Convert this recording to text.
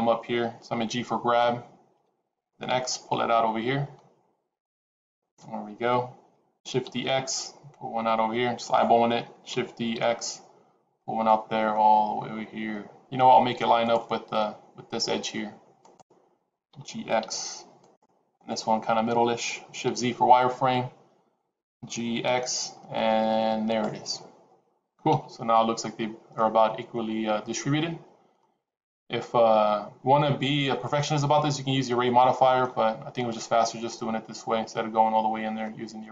up here, so I'm in G4 grab, then X, pull it out over here. There we go. Shift D X, pull one out over here, just eyeballing it. Shift D X, pull one out there all the way over here. You know what? I'll make it line up with this edge here. GX. This one kind of middle-ish. Shift Z for wireframe. GX, and there it is. Cool. So now it looks like they are about equally distributed. If you want to be a perfectionist about this, you can use your rate modifier, but I think it was just faster just doing it this way instead of going all the way in there using your